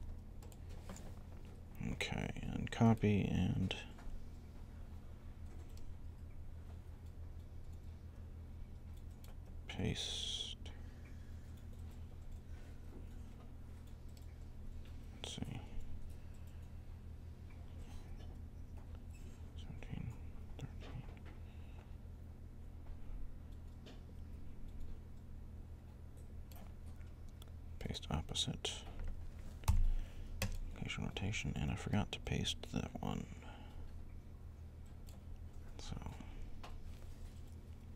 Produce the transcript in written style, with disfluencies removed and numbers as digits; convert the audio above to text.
Okay, and copy and paste. Let's see. 17, 13. Paste opposite. Location rotation, and I forgot to paste that one. So